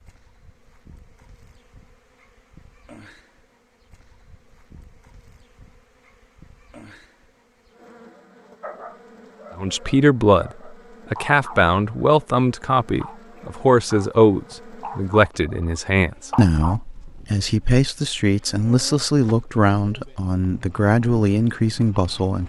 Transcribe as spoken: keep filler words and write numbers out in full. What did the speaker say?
Peter Blood, a calf-bound, well-thumbed copy of Horace's Odes, neglected in his hands. Now, as he paced the streets and listlessly looked round on the gradually increasing bustle and